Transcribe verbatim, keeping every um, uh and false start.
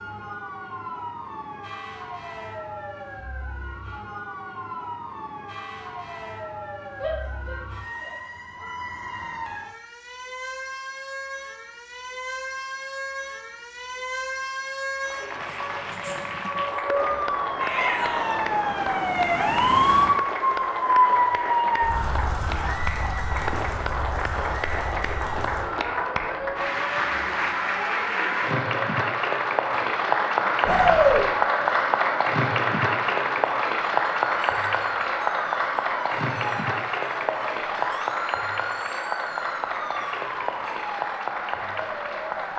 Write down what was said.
(no speech)